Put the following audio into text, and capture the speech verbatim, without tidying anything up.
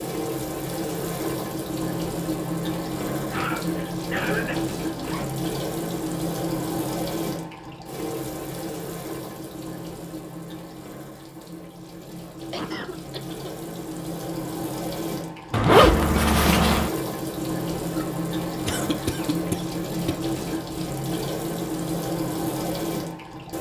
(no speech)